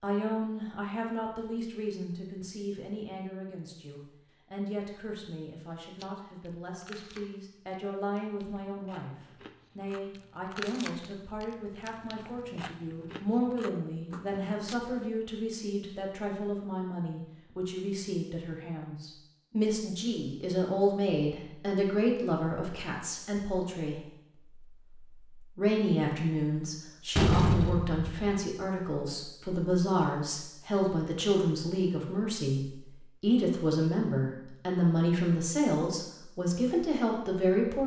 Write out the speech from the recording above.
I own I have not the least reason to conceive any anger against you, and yet curse me if I should not have been less displeased at your lying with my own wife. Nay, I could almost have parted with half my fortune to you more willingly than have suffered you to receive that trifle of my money which you received at her hands. Miss G. is an old maid, and a great lover of cats and poultry. Rainy afternoons, she often worked on fancy articles for the bazaars held by the Children's League of Mercy. Edith was a member, and the money from the sales was given to help the very poor